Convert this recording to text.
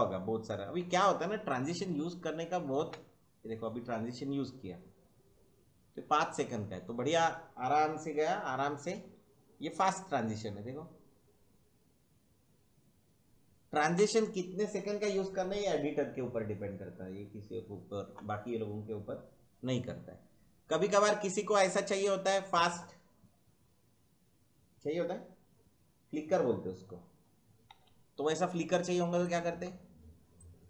होगा बहुत सारा। अभी क्या होता है ना, ट्रांजिशन यूज करने का बहुत, देखो अभी ट्रांजिशन यूज किया तो 5 सेकंड का है तो बढ़िया आराम से गया, आराम से। ये फास्ट ट्रांजिशन है, देखो ट्रांजिशन कितने सेकंड का यूज करना है ये एडिटर के ऊपर डिपेंड करता है, ये किसी के ऊपर, बाकी लोगों के ऊपर नहीं करता है। कभी कभार किसी को ऐसा चाहिए होता है, फास्ट चाहिए होता है, फ्लिकर बोलते हैं उसको, तो वैसा फ्लिकर चाहिए होगा तो क्या करते हैं,